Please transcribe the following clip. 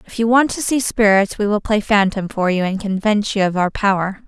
If you want to see spirits, we will play phantom for you and convince you of our power.